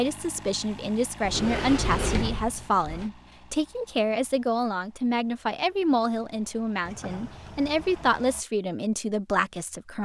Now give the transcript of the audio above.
A suspicion of indiscretion or unchastity has fallen. Taking care as they go along to magnify every molehill into a mountain, and every thoughtless freedom into the blackest of crimes.